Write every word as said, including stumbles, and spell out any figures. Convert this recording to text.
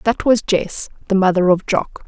That was Jess, the mother of Jock.